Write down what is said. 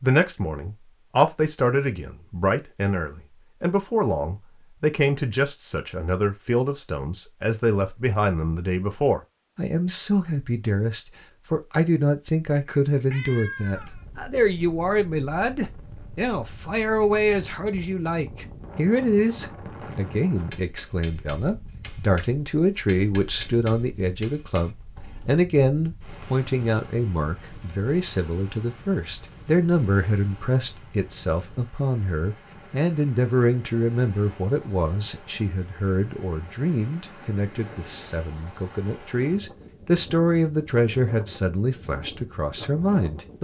The next morning off they started again, bright and early, and before long they came to just such another field of stones as they left behind them the day before. "I am so happy, dearest, for I do not think I could have endured that." "There you are, my lad. Now fire away as hard as you like." "Here it is," again exclaimed Ella, darting to a tree which stood on the edge of the clump, and again pointing out a mark very similar to the first. Their number had impressed itself upon her, and endeavoring to remember what it was she had heard or dreamed connected with 7 cocoanut trees, the story of the treasure had suddenly flashed across her mind.